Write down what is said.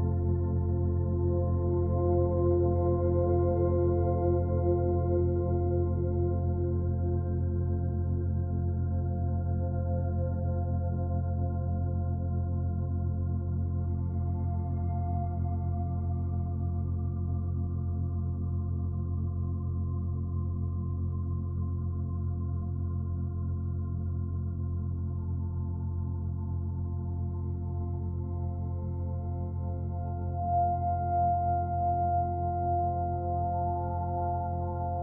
(no speech)